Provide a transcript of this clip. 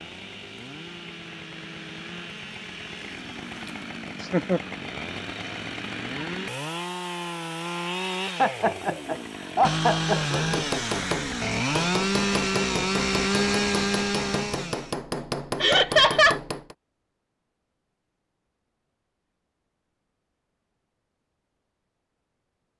(no speech)